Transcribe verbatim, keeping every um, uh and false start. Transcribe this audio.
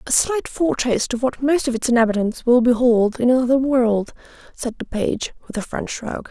"A slight foretaste of what most of its inhabitants will behold in another world," said the page, with a French shrug.